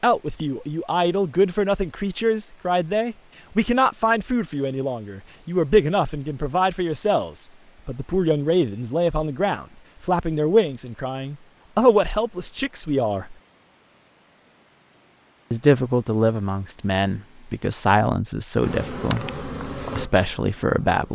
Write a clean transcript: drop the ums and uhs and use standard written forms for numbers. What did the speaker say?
"Out with you, you idle, good-for-nothing creatures!" cried they. "We cannot find food for you any longer. You are big enough and can provide for yourselves." But the poor young ravens lay upon the ground, flapping their wings and crying, "Oh, what helpless chicks we are!" It is difficult to live amongst men, because silence is so difficult, especially for a babbler.